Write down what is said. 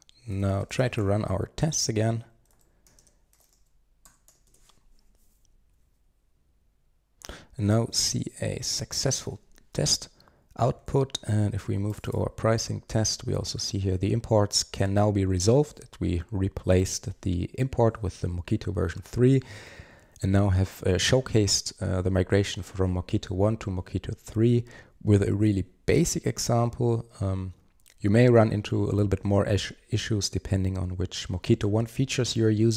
Now try to run our tests again. And now see a successful test output, and if we move to our pricing test, we also see here the imports can now be resolved. We replaced the import with the Mockito version 3 and now have showcased the migration from Mockito 1 to Mockito 3 with a really basic example. You may run into a little bit more issues depending on which Mockito 1 features you're using.